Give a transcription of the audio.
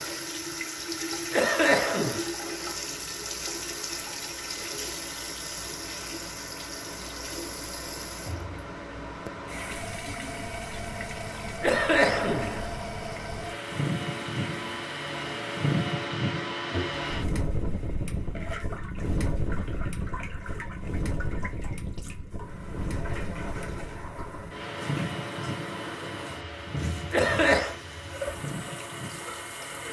(no speech)